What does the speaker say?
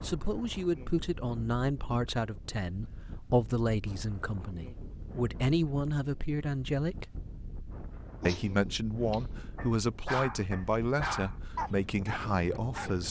Suppose you had put it on 9 parts out of 10 of the ladies in company. Would anyone have appeared angelic? He mentioned one who was applied to him by letter, making high offers.